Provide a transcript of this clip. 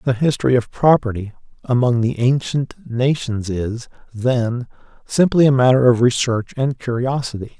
The history of property among the ancient nations is, then, simply a matter of research and curiosity.